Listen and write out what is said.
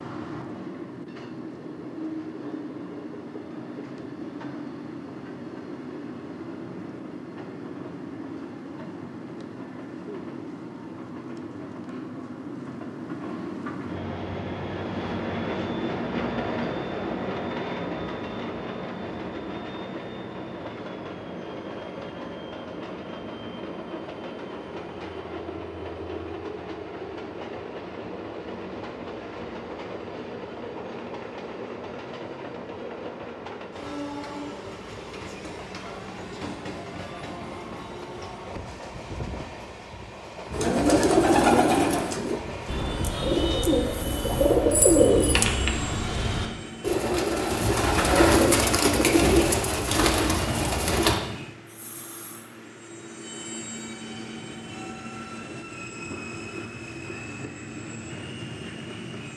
(no speech)